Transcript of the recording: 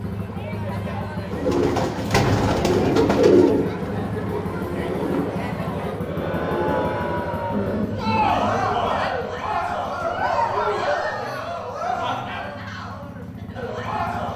(no speech)